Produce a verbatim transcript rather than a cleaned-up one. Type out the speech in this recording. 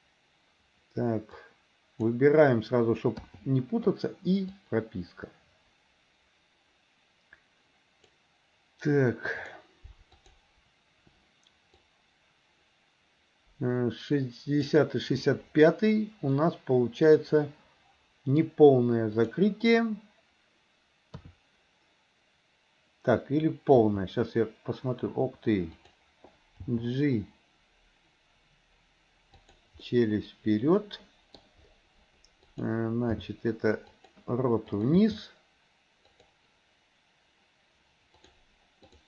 Так, выбираем сразу, чтобы не путаться, и прописка. Так. шестидесятый шестьдесят пятый у нас получается неполное закрытие. Так, или полное. Сейчас я посмотрю. Ох ты. G. Челюсть вперед. Значит, это рот вниз.